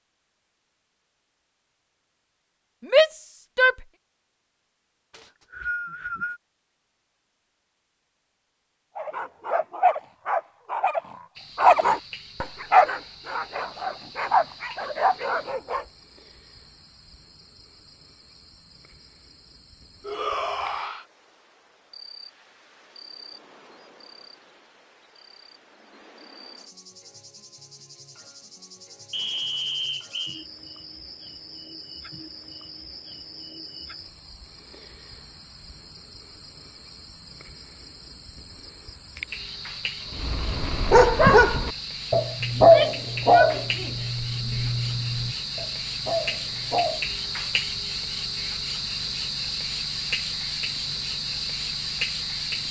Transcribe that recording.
Mr.